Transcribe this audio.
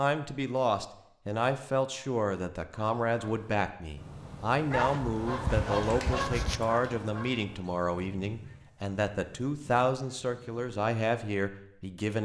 time to be lost, and I felt sure that the comrades would back me. I now move that the local take charge of the meeting tomorrow evening, and that the 2,000 circulars I have here be given